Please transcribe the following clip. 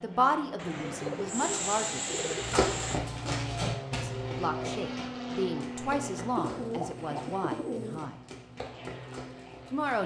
The body of the Weasel was much larger than block-shaped, being twice as long as it was wide and high. Tomorrow